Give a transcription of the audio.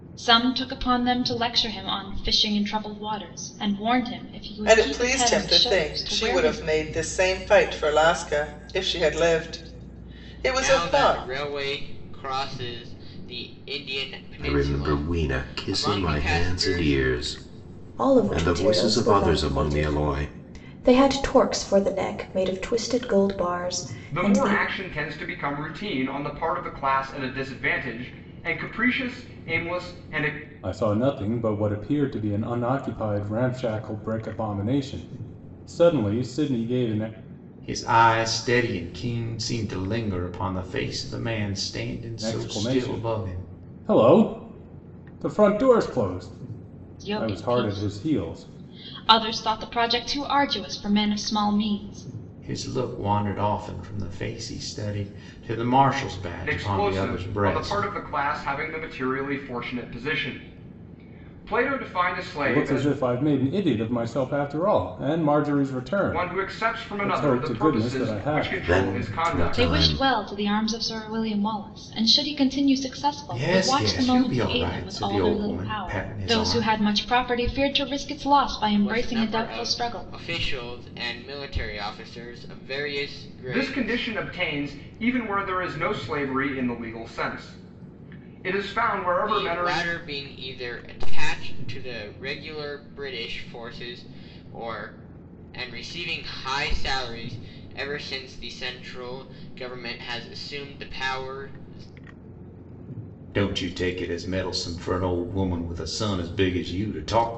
Some took upon them to lecture him on fishing in troubled waters, and warned him if he would keep his head on his shoulders. And it pleased him to think she would have made this same fight for Alaska if she had lived. It was a thought. Now that the railway crosses the Indian Peninsula, I remember Weena kissing my hands and ears, all of which and the voices of others among the alloy. They had torques for the neck made of twisted gold bars. The more action tends to become routine on the part of the class at a disadvantage, and capricious, aimless, and... I saw nothing but what appeared to be an unoccupied, ramshackle brick abomination. Suddenly, Sidney gave an... His eyes, steady and keen, seemed to linger upon the face of the man standing so still above him. Hello! The front door's closed. I was hard at his heels. Others thought the project too arduous for men of small means. His look wandered often from the face he studied to the marshal's badge upon the other's breast. On the part of the class having the materially fortunate position. Plato defined a slave. It looks as if I've made an idiot of myself after all, and Marjorie's return. One who accepts from another the purposes which control his conduct. They wished well to the arms of Sir William Wallace, and should he continue successful, would watch the moment to aid him with all their little power. Those who had much property feared to risk its loss by embracing a doubtful struggle. Officials and military officers of various grades. This condition obtains even where there is no slavery in the legal sense. It is found wherever men are... The latter being either attached to the regular British forces and receiving high salaries ever since the central government has assumed the power. Don't you take it as meddlesome for an old woman with a son as big as you to talk